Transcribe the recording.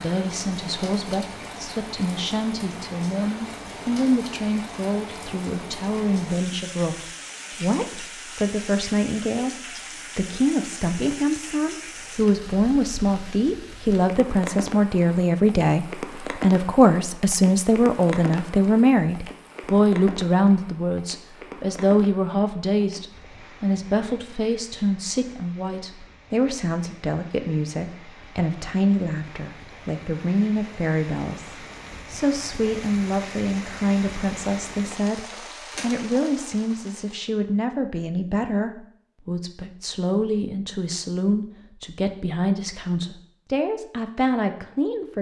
There he sent his horse back, slept in a shanty till morning, and then the train crawled through a towering bench of rock. "What?" said the first nightingale. "The king of Stumpingham's son, who was born with small feet?" He loved the princess more dearly every day, and of course, as soon as they were old enough, they were married. The boy looked around at the words, as though he were half dazed, and his baffled face turned sick and white. They were sounds of delicate music and of tiny laughter, like the ringing of fairy bells. "So sweet and lovely and kind a princess," they said, "and it really seems as if she would never be any better." Woods backed slowly into his saloon to get behind his counter. "Stairs I found I'd clean for